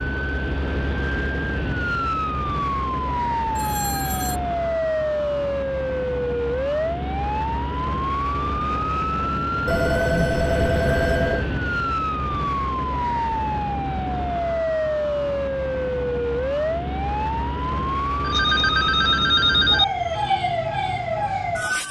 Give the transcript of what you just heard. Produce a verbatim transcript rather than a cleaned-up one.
(no speech)